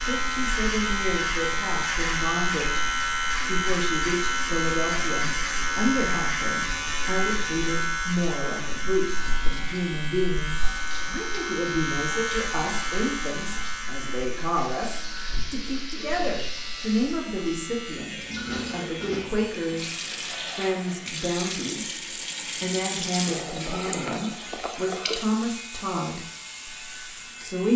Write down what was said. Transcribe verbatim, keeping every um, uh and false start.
Fifty-seven years were passed in bondage before she reached Philadelphia. Under Hopper, I was treated more like a priest than a human being. I think it would be nicer for us infants, as they call us, to keep together. The name of the recipient of the good Quaker's Friend's Bounty, an Aunt Hannah's companion, was Thomas Todd. So we